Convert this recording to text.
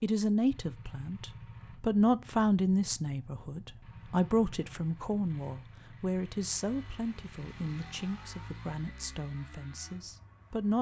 It is a native plant, but not found in this neighbourhood. I brought it from Cornwall, where it is so plentiful in the chinks of the granite stone fences, but not